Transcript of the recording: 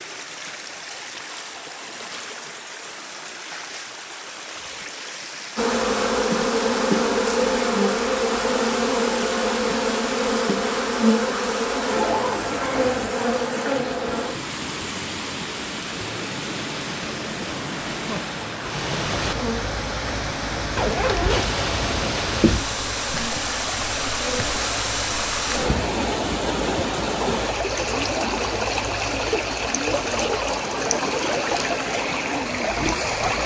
(no speech)